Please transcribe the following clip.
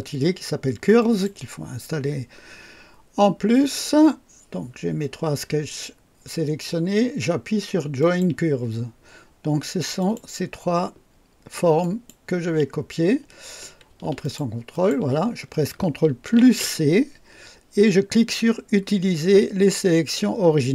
atelier qui s'appelle Curves, qu'il faut installer en plus. Donc j'ai mes 3 sketchs sélectionnés, j'appuie sur Join Curves. Donc ce sont ces 3 formes que je vais copier en pressant CTRL. Voilà, je presse CTRL plus C et je clique sur Utiliser les sélections originales.